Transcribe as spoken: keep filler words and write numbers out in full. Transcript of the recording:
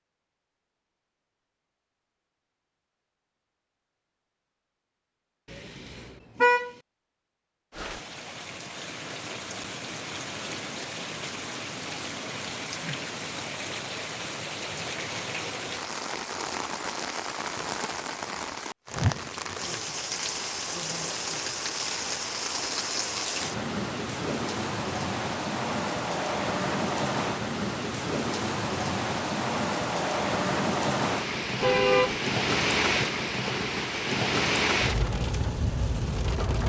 (no speech)